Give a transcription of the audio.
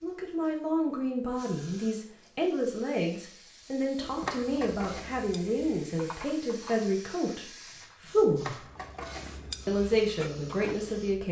Look at my long green body and these endless legs, and then talk to me about having wings and a painted feathery coat. Fool!" Realization of the greatness of the occasion.